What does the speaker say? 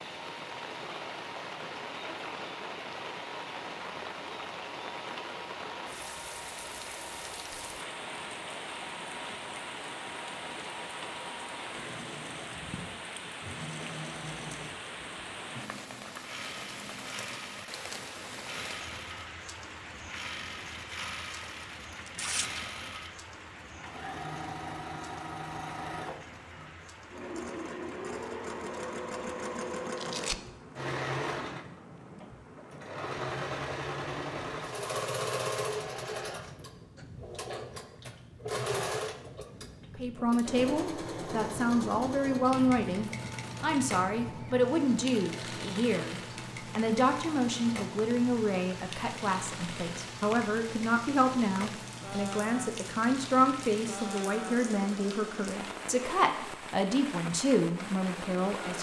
Paper on the table? That sounds all very well in writing. I'm sorry, but it wouldn't do here. And the doctor motioned to the glittering array of cut glass and plate. However, it could not be helped now, and a glance at the kind, strong face of the white-haired man gave her courage. It's a cut, a deep one too, murmured Carol as